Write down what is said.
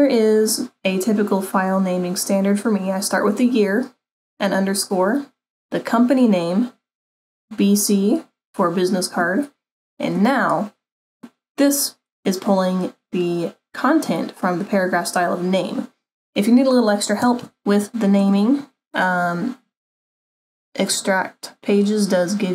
Here is a typical file naming standard for me. I start with the year, an underscore, the company name, BC for business card, and now this is pulling the content from the paragraph style of name. If you need a little extra help with the naming, Extract Pages does give